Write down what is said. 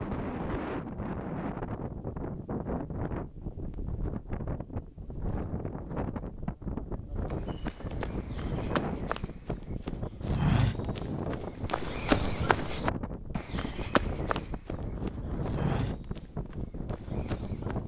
(no speech)